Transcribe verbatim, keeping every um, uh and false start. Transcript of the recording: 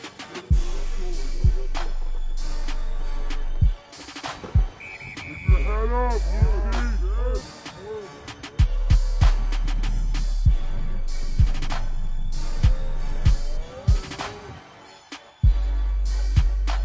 (no speech)